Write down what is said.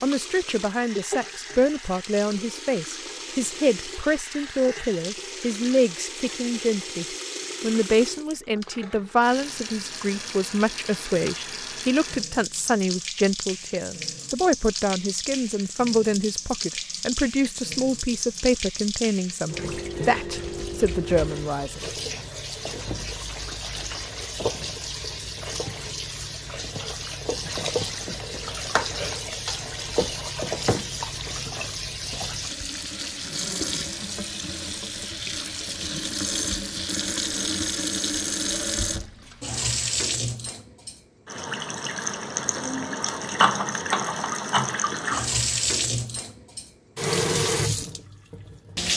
On the stretcher behind the sacks, Bonaparte lay on his face, his head pressed into a pillow, his legs kicking gently. When the basin was emptied, the violence of his grief was much assuaged. He looked at Tant Sunny with gentle tears. The boy put down his skins and fumbled in his pocket, and produced a small piece of paper containing something. "That," said the German, rising.